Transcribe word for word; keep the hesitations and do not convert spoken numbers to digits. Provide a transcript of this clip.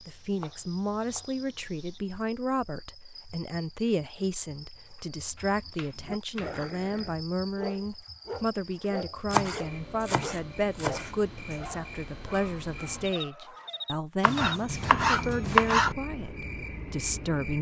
The Phoenix modestly retreated behind Robert, and Anthea hastened to distract the attention of the lamb by murmuring. Mother began to cry again, and Father said bed was a good place after the pleasures of the stage. Well, then, I must keep the bird very quiet, disturbing